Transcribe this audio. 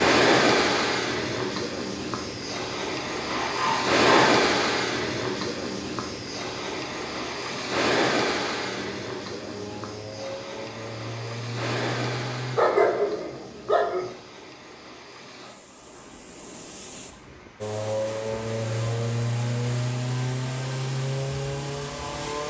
(no speech)